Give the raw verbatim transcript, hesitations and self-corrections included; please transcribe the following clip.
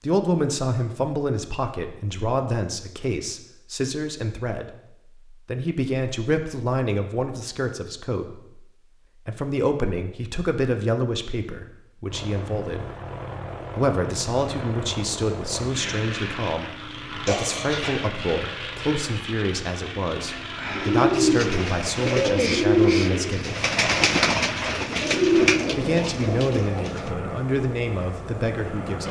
The old woman saw him fumble in his pocket and draw thence a case, scissors, and thread. Then he began to rip the lining of one of the skirts of his coat, and from the opening he took a bit of yellowish paper, which he unfolded. However, the solitude in which he stood was so strangely calm that this frightful uproar, close and furious as it was, did not disturb him by so much as the shadow of a misgiving. He began to be known in the neighborhood under the name of the beggar who gives